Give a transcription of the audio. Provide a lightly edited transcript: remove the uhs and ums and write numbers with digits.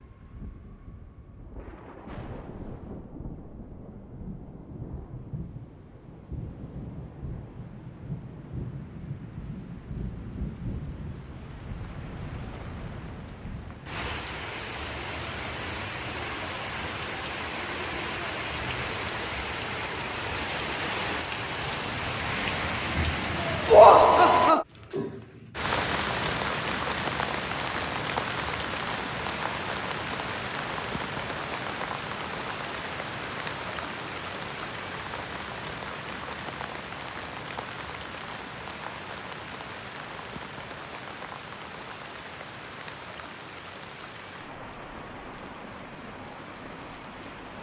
(no speech)